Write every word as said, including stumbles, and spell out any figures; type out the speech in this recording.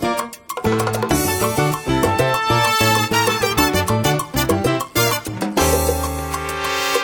(no speech)